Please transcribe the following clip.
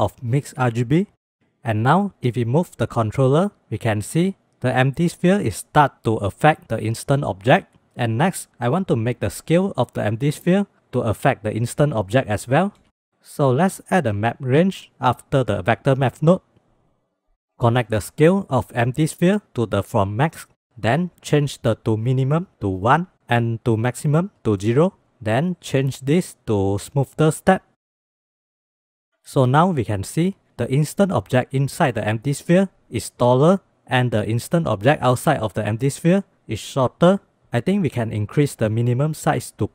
of mixed RGB. And now if we move the controller, we can see the empty sphere is start to affect the instant object. And next, I want to make the scale of the empty sphere to affect the instant object as well. So let's add a map range after the vector map node. Connect the scale of empty sphere to the from max. Then change the to minimum to 1 and to maximum to 0. Then change this to smoother step. So now we can see the instant object inside the empty sphere is taller and the instant object outside of the empty sphere is shorter. I think we can increase the minimum size to